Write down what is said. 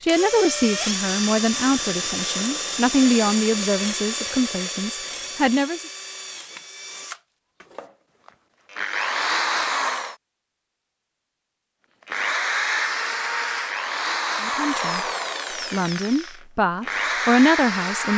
She had never received from her more than outward attention, nothing beyond the observances of complaisance, had never London, Bath, or another house in